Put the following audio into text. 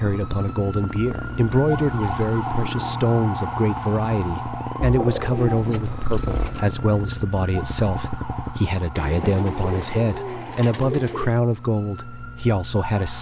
carried upon a golden bier, embroidered with very precious stones of great variety, and it was covered over with purple, as well as the body itself. He had a diadem upon his head, and above it a crown of gold. He also had a